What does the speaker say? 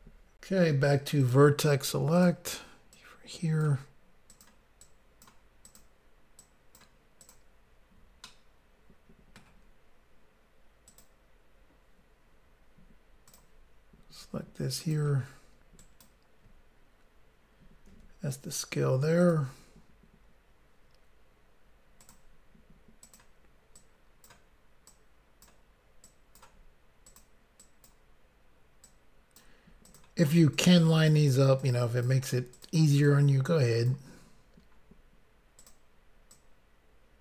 Okay, back to vertex select here. Select this here. That's the scale there. If you can line these up, you know, if it makes it easier on you, go ahead.